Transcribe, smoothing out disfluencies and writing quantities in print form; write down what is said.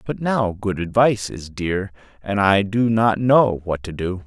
But now good advice is dear, and I do not know what to do.